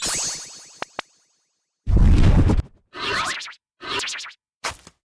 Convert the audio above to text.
(no speech)